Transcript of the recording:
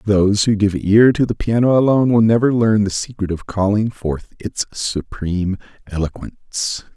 Those who give ear to the piano alone will never learn the secret of calling forth its supreme eloquence.